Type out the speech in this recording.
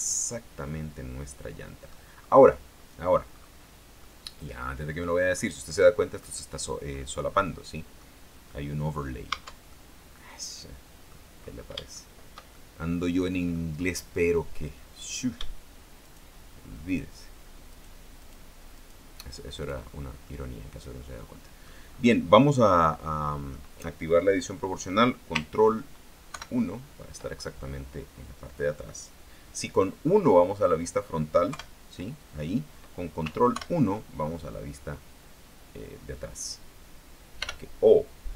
exactamente en nuestra llanta. Ahora, y antes de que me lo vaya a decir, si usted se da cuenta, esto se está solapando, ¿sí? Hay un overlay. ¿Qué le parece? Ando yo en inglés, pero que... olvídese. Eso era una ironía, en caso de que no se haya dado cuenta. Bien, vamos a activar la edición proporcional, control 1, para estar exactamente en la parte de atrás. Si con 1 vamos a la vista frontal, ¿sí? Ahí, con control 1 vamos a la vista de atrás. Okay.